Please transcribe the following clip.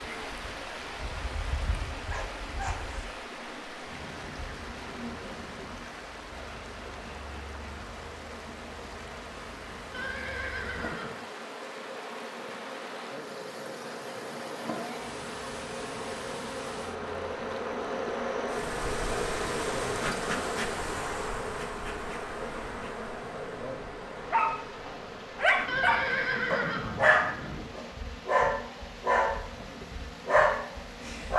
(no speech)